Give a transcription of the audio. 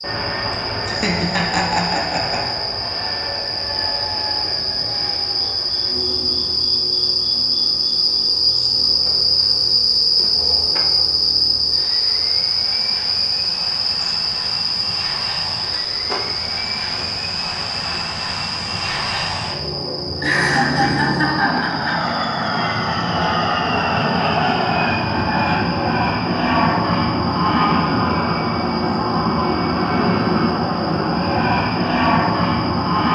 (no speech)